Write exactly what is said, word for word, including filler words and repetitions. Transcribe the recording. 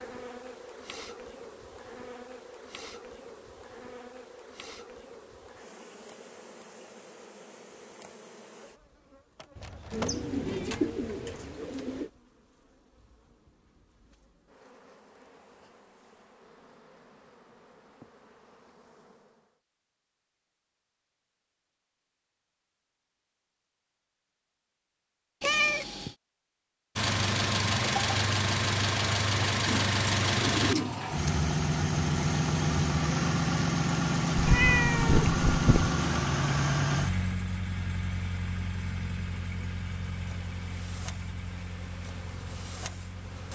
(no speech)